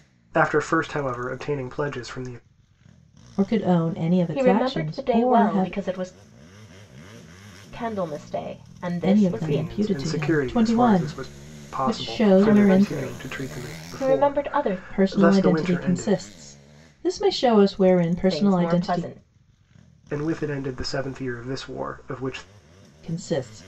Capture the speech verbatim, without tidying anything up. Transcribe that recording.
After first, however, obtaining pledges from the... Or could own any of its he actions. He remembered the day well have... because it was Candlemas Day, and this was the imputed security twenty-one, as was possible, which shows wherein to treat them as before. He remembered other personal Thus identity consists. This may show us wherein personal identity... And with it ended the seventh year of this war, of which... consists.